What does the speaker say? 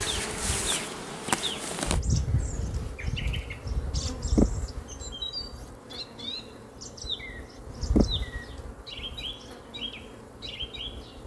(no speech)